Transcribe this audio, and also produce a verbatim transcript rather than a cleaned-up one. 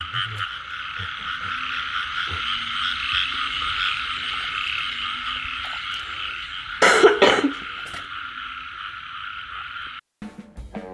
(no speech)